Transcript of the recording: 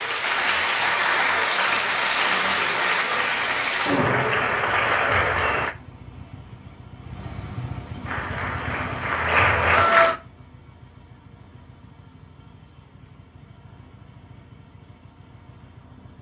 (no speech)